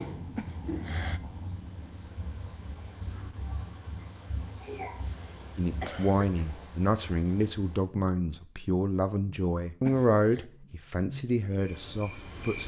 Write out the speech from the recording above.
in its whining and uttering little dog moans of pure love and joy. On the road he fancied he heard a soft footstep